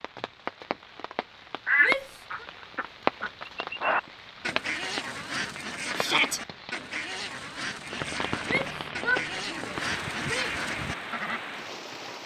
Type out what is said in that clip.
Shit!